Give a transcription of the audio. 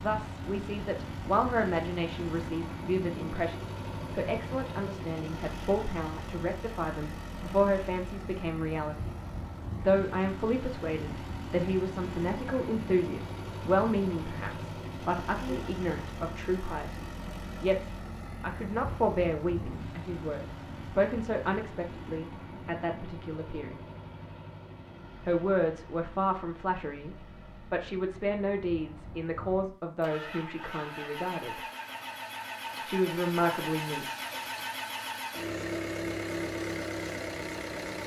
Thus, we see that while her imagination received vivid impressions, her excellent understanding had full power to rectify them before her fancies became reality, though I am fully persuaded that he was some fanatical enthusiast, well-meaning perhaps, but utterly ignorant of true piety. Yet I could not forbear weeping at his words, spoken so unexpectedly at that particular period. Her words were far from flattery, but she would spare no deeds in the cause of those whom she kindly regarded. She was remarkably neat.